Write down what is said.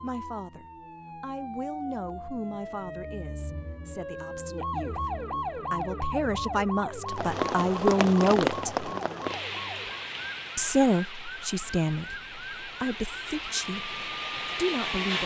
"My father. I will know who my father is," said the obstinate youth. "I will perish if I must, but I will know it." "Sir," she stammered, "I beseech you, do not believe